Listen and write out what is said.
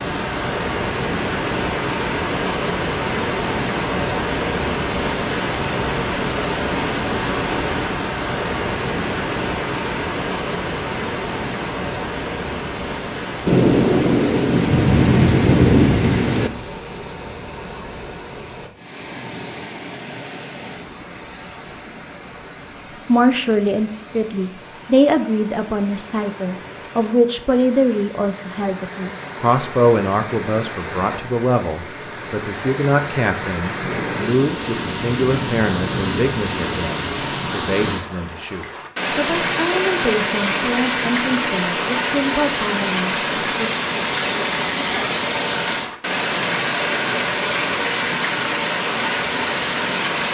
More surely and secretly, they agreed upon a cipher, of which Polidori also held the key. Crossbow and arquebus were brought to the level, but the Huguenot captain, moved with the singular fairness and bigness of them, forbade his men to shoot. But an ornamentation planned and contained the simple parliament which